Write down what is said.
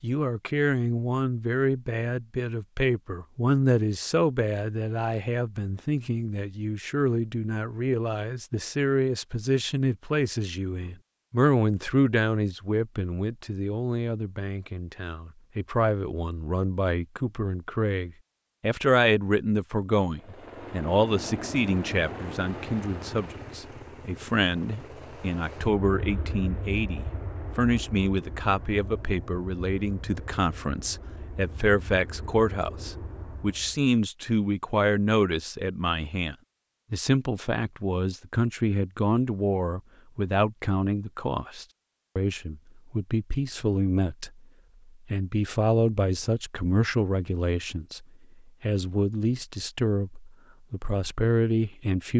You are carrying one very bad bit of paper, one that is so bad that I have been thinking that you surely do not realize the serious position it places you in." Merwin threw down his whip and went to the only other bank in town, a private one run by Cooper & Craig. After I had written the foregoing and all the succeeding chapters on kindred subjects, a friend, in October 1880, furnished me with a copy of a paper relating to the conference at Fairfax Courthouse, which seems to require notice at my hand. The simple fact was the country had gone to war without counting the cost. The operation would be peacefully met, and be followed by such commercial regulations as would least disturb the prosperity and future